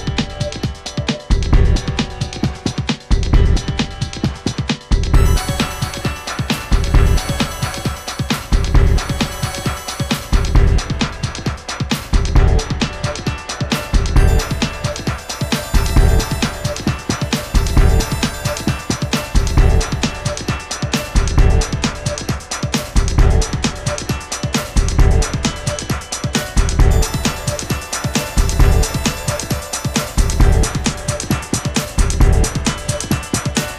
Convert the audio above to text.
(no speech)